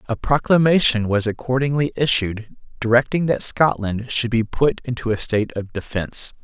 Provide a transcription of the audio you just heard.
A proclamation was accordingly issued directing that Scotland should be put into a state of defense.